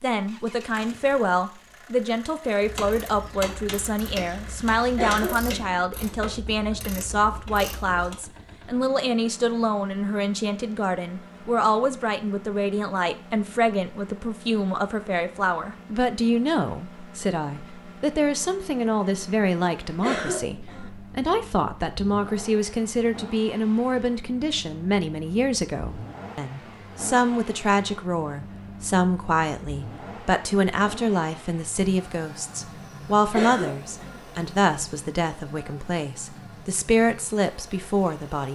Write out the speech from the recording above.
Then, with a kind farewell, the gentle fairy floated upward through the sunny air, smiling down upon the child until she vanished in the soft white clouds, and little Annie stood alone in her enchanted garden, where all was brightened with the radiant light and fragrant with the perfume of her fairy flower. "But do you know," said I, "that there is something in all this very like democracy? And I thought that democracy was considered to be in a moribund condition many, many years ago." Some with a tragic roar, some quietly, but to an afterlife in the city of ghosts, while from others, and thus was the death of Wickham Place, the spirit slips before the body